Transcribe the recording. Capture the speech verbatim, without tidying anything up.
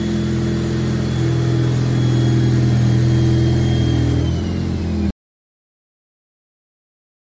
(no speech)